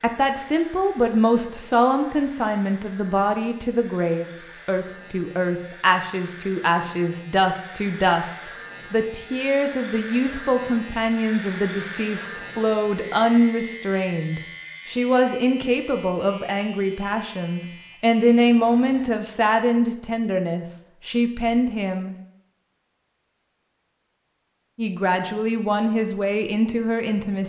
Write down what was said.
At that simple but most solemn consignment of the body to the grave, earth to earth, ashes to ashes, dust to dust, the tears of the youthful companions of the deceased flowed unrestrained. She was incapable of angry passions, and in a moment of saddened tenderness, she penned him. He gradually won his way into her intimacy.